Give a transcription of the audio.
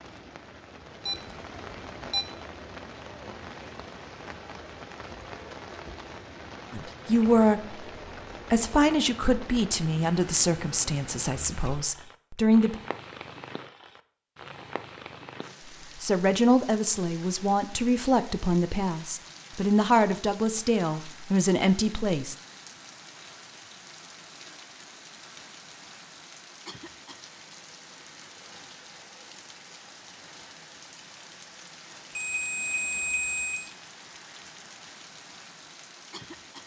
You were as fine as you could be to me under the circumstances, I suppose. Sir Reginald Eversleigh was wont to reflect upon the past, but in the heart of Douglas Dale there was an empty place.